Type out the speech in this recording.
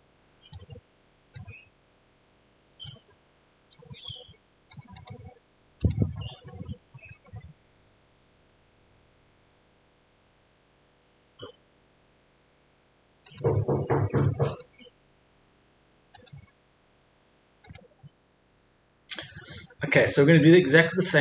Okay, so we're going to do exactly the same.